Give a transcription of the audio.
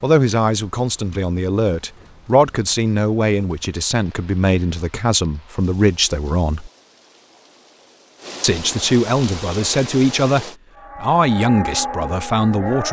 Although his eyes were constantly on the alert, Rod could see no way in which a descent could be made into the chasm from the ridge they were on. The two elder brothers said to each other, "Our youngest brother found the water